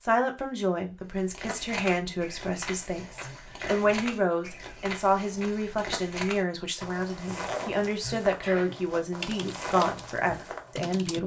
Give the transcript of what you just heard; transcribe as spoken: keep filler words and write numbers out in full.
Silent from joy, the prince kissed her hand to express his thanks, and when he rose, and saw his new reflection in the mirrors which surrounded him, he understood that Curlicue was indeed gone for ever and beautiful.